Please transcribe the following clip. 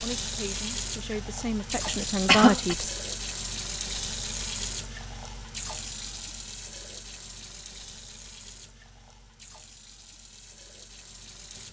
On this occasion, she showed the same affectionate anxiety.